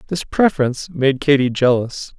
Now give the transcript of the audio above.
This preference made Katie jealous.